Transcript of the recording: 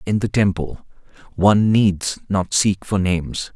in the temple. One needs not seek for names.